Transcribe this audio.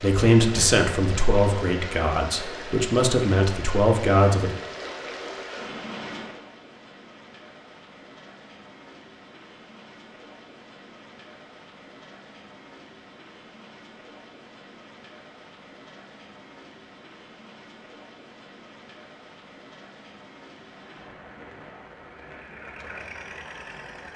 They claimed descent from the 12 great gods, which must have meant the 12 gods of